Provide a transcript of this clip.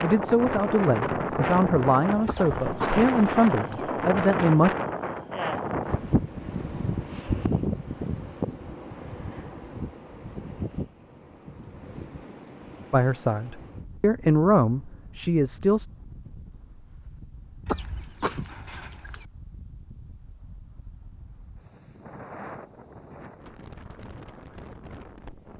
I did so without delay. I found her lying on a sofa, pale and trembling, evidently much... by her side. Here in Rome, she is still...